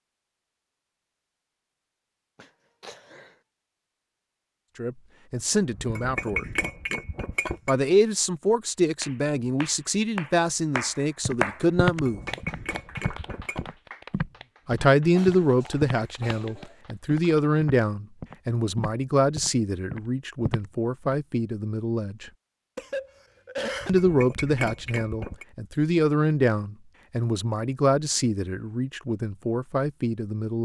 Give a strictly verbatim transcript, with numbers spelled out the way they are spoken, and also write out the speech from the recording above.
and send it to him afterward. By the aid of some forked sticks and bagging, we succeeded in fastening the snake so that he could not move. I tied the end of the rope to the hatchet handle and threw the other end down, and was mighty glad to see that it reached within four or five feet of the middle ledge. End of the rope to the hatchet handle and threw the other end down, and was mighty glad to see that it reached within four or five feet of the middle